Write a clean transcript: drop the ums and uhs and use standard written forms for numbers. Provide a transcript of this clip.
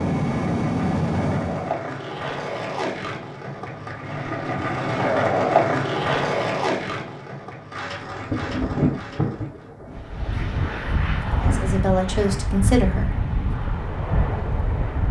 As Isabella chose to consider her.